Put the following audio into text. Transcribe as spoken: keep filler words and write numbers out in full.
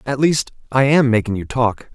At least, I am making you talk.